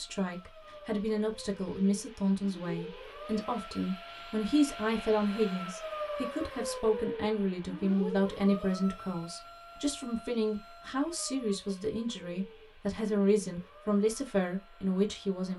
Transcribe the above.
strike had been an obstacle in Mr. Taunton's way, and often, when his eye fell on Higgins, he could have spoken angrily to him without any present cause, just from feeling how serious was the injury that had arisen from this affair in which he was